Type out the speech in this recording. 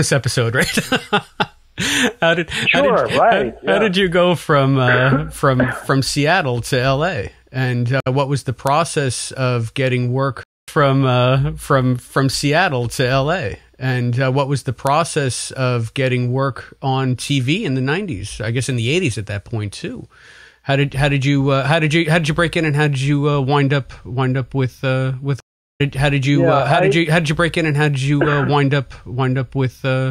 this episode, right? How did you go from Seattle to LA, and what was the process of getting work from Seattle to LA, and what was the process of getting work on TV in the 90s? I guess in the 80s at that point too. How did you break in, and how did you wind up with how did you break in, and how did you wind up with